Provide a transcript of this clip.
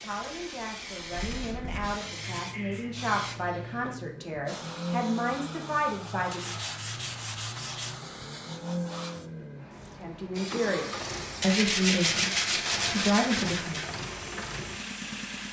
Holly and Jack were running in and out of the fascinating shops by the concert terrace, had minds divided by the tempting interior. Everything is driving to the place.